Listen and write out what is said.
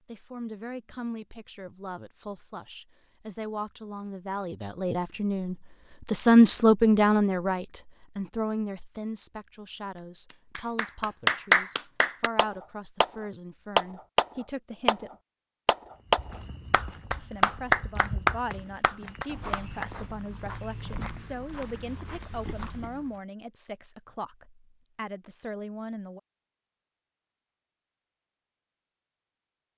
They formed a very comely picture of love at full flush as they walked along the valley that late afternoon, the sun sloping down on their right and throwing their thin spectral shadows, tall as poplar trees, far out across the furze and fern. He took the hint at often impressed upon his body not to be deeply impressed upon his recollection. "So you'll begin to pick oakum tomorrow morning at 6 o'clock," added the surly one in the